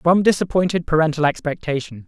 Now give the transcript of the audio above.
One disappointed parental expectation.